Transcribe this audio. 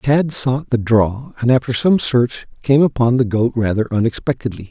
Tad sought the draw, and after some search, came upon the goat rather unexpectedly.